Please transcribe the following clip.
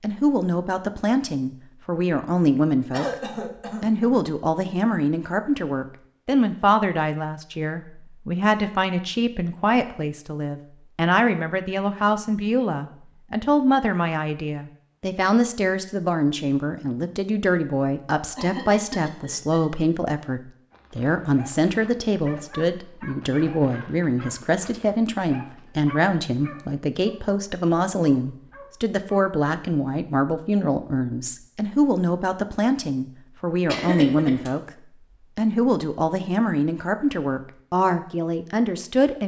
And who will know about the planting, for we are only women folk? And who will do all the hammering and carpenter work? Then when Father died last year, we had to find a cheap and quiet place to live. And I remembered the yellow house in Beulah, and told Mother my idea. They found the stairs to the barn chamber and lifted you, dirty boy, up step by step with slow, painful effort. There, on the center of the table, stood you, dirty boy, rearing his crested head in triumph, and round him, like the gate-post of a mausoleum, stood the 4 black and white marble funeral urns. And who will know about the planting, for we are only women folk? And who will do all the hammering and carpenter work? R. Gilly understood